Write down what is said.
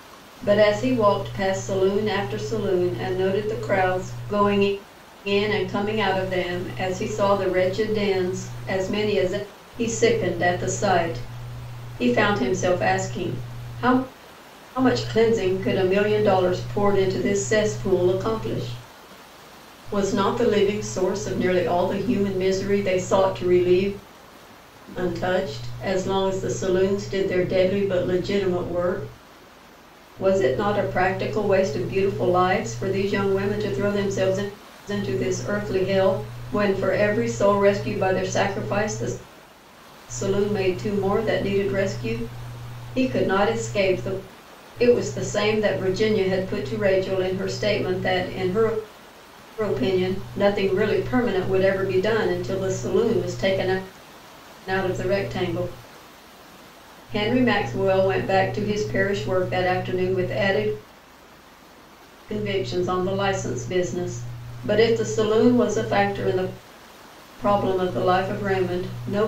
But as he walked past saloon after saloon and noted the crowds going in and coming out of them, as he saw the wretched dens, as many as he sickened at the sight. He found himself asking, how much cleansing could $1 million poured into this cesspool accomplish? Was not the living source of nearly all the human misery they sought to relieve untouched, as long as the saloons did their deadly but legitimate work? Was it not a practical waste of beautiful lives for these young women to throw themselves into this earthly hell, when for every soul rescued by their sacrifice, the saloon made 2 more that needed rescue? He could not escape it was the same that Virginia had put to Rachel in her statement that, in her opinion, nothing really permanent would ever be done until the saloon was taken out of the rectangle. Henry Maxwell went back to his parish work that afternoon with added convictions on the license business. But if the saloon was a factor in the problem of the life of Raymond, no